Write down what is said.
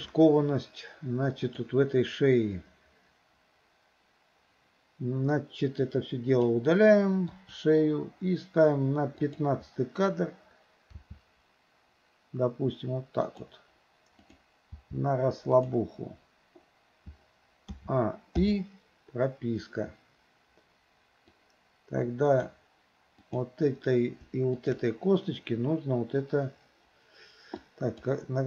скованность, значит, вот в этой шее. Значит, это все дело удаляем, шею, и ставим на 15 кадр. Допустим, вот так вот. На расслабуху. И прописка. Тогда вот этой и вот этой косточке нужно вот это... Так,